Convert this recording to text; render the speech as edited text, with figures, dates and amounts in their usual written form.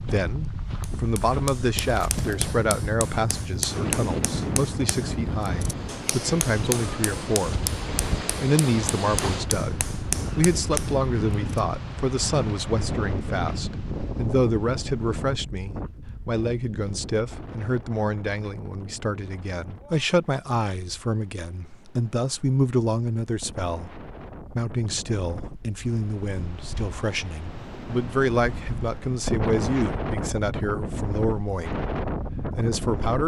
Then, from the bottom of this shaft, there are spread out narrow passages or tunnels, mostly 6 feet high, but sometimes only 3 or 4. And in these the marble is dug. We had slept longer than we thought, for the sun was westering fast, and though the rest had refreshed me, my leg had grown stiff and hurt the more in dangling when we started again. I shut my eyes firm again, and thus we moved along another spell, mounting still and feeling the wind still freshening. But very like have not come the same way as you, being sent out here from Lower Moyne. And as for powder,